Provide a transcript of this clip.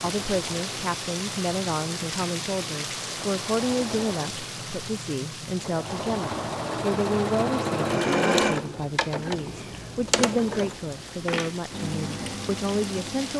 All the prisoners, captains, men-at-arms, and common soldiers, were accordingly given up, put to sea, and sailed for Genoa, where they were well received by the Genoese, which did them great good, for they were much in need, with only the essential